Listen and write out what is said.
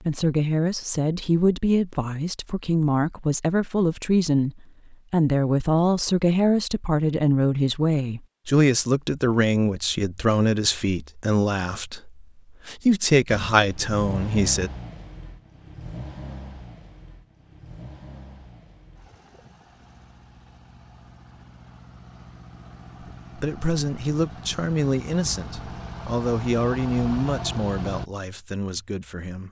And Sir Gaheris said he would be advised, for King Mark was ever full of treason. And therewithal Sir Gaheris departed and rode his way. Julius looked at the ring which she had thrown at his feet, and laughed. "You take a high tone," he said. But at present he looked charmingly innocent, although he already knew much more about life than was good for him.